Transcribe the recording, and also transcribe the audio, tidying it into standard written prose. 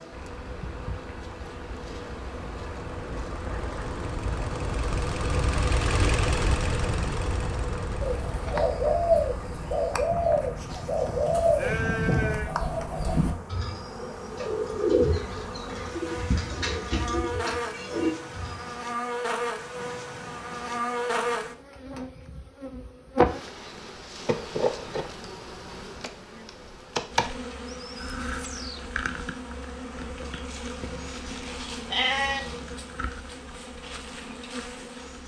(no speech)